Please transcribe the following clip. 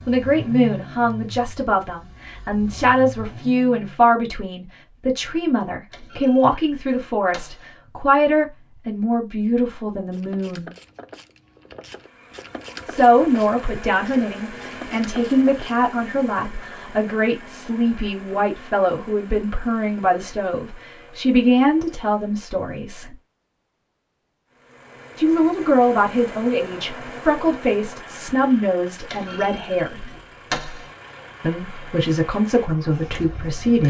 when the great moon hung just above them, and shadows were few and far between, the Tree Mother came walking through the forest, quieter and more beautiful than the moon. So Nora put down her knitting, and taking the cat on her lap, a great sleepy white fellow who had been purring by the stove, she began to tell them stories. She was a little girl about his own age, freckled-faced, snub-nosed, and red-haired. Which is a consequence of the two preceding.